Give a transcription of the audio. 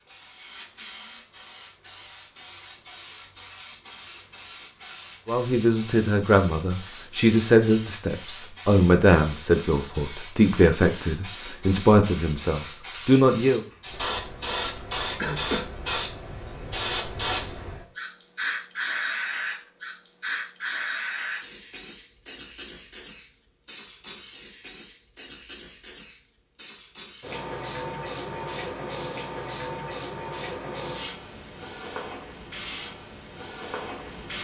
While he visited her grandmother, she descended the steps. "Oh, madame," said Villefort, deeply affected, in spite of himself, "do not yield."